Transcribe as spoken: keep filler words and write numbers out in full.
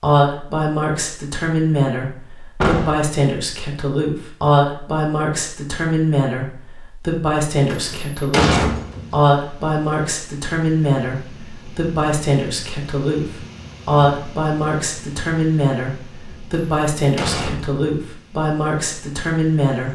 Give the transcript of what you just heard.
awed by Mark's determined manner, the bystanders kept aloof. Awed by Mark's determined manner, the bystanders kept aloof. Awed by Mark's determined manner, the bystanders kept aloof. Awed by Mark's determined manner, the bystanders kept aloof. By Mark's determined manner,